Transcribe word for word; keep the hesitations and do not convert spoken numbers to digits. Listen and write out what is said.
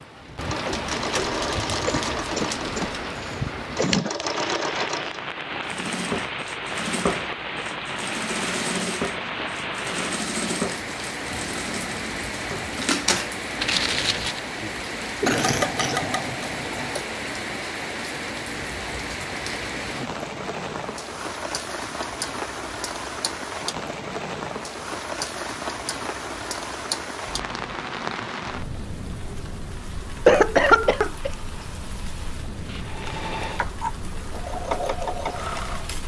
(no speech)